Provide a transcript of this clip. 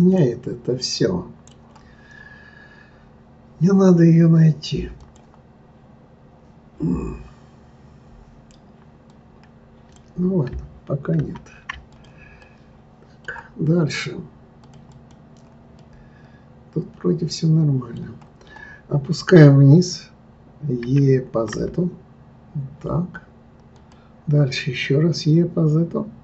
Меняет это все. Мне надо ее найти. Ну ладно, пока нет. Так, дальше. Тут вроде все нормально. Опускаем вниз. Е по Z. Так. Дальше еще раз Е по Z.